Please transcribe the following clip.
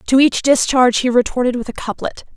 To each discharge he retorted with a couplet.